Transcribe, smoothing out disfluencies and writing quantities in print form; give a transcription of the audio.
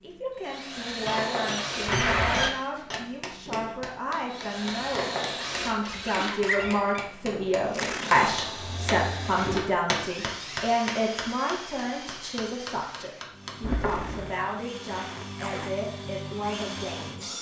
If you can see weather on screen well enough, even sharper eyes than most. Humpty Dumpty, remarked Fido. Hush, said Humpty Dumpty, and it's my turn to choose a subject. He talks about it just as if it were the game.